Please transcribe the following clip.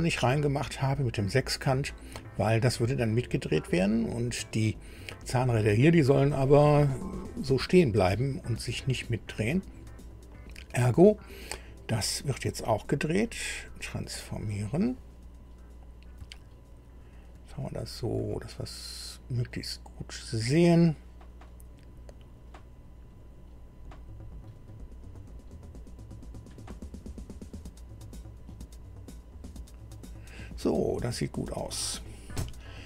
nicht reingemacht habe mit dem Sechskant, weil das würde dann mitgedreht werden und die Zahnräder hier, die sollen aber so stehen bleiben und sich nicht mitdrehen. Ergo, das wird jetzt auch gedreht. Transformieren. Jetzt haben wir das so, dass wir es möglichst gut sehen. So, das sieht gut aus.